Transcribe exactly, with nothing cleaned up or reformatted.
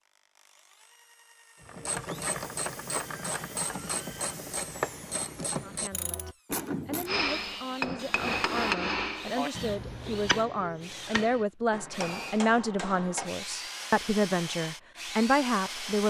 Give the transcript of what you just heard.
Understood he was well armed, and therewith blessed him, and mounted upon his horse at his adventure, and by hap they were